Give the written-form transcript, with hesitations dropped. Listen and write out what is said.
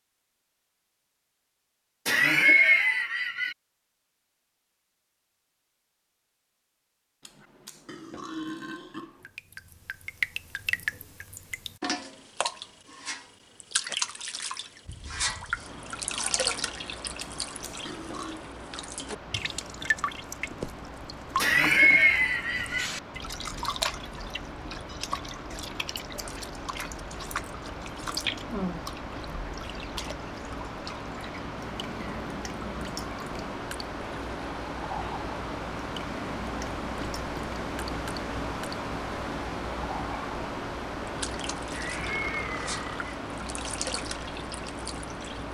(no speech)